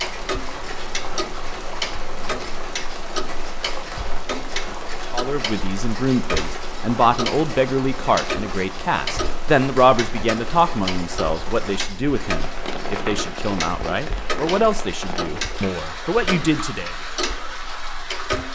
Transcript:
Of goodies and broom twigs, and bought an old beggarly cart and a great cask. Then the robbers began to talk among themselves what they should do with him, if they should kill him outright, or what else they should do. More for what you did today.